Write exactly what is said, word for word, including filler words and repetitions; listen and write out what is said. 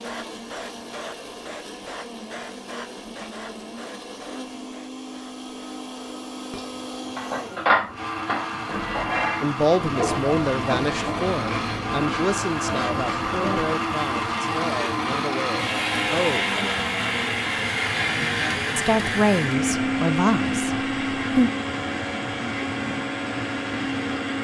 Involved in this mourn their vanished form, and glistens now that poor mare crown, tomorrow run away. Oh. It's Darth Rose, or Voss.